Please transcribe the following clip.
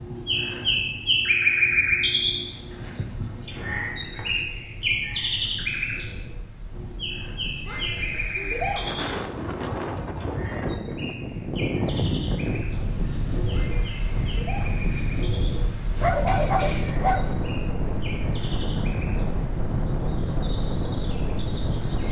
(no speech)